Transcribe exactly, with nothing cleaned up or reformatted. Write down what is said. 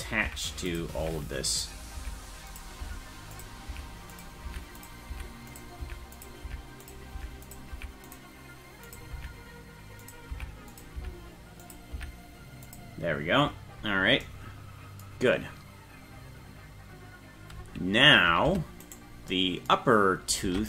attached to all of this. There we go. Alright. Good. Now, the upper tooth